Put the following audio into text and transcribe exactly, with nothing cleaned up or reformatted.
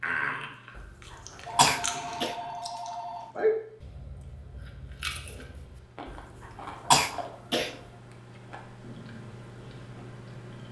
(no speech)